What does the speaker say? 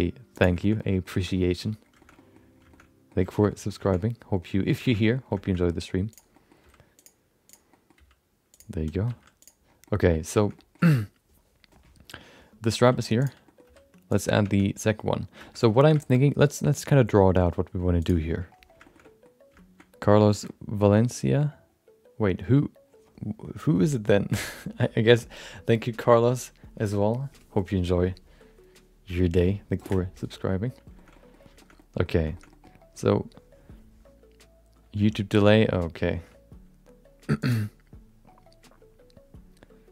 thank you, appreciation. Thank you for subscribing. If you're here, hope you enjoyed the stream. There you go. Okay, so the strap is here. Let's add the second one. So what I'm thinking, let's kind of draw it out what we want to do here. Carlos Valencia. Wait, who is it then? I guess thank you, Carlos, as well. Hope you enjoy your day. Thank you for subscribing. Okay, so YouTube delay. Okay.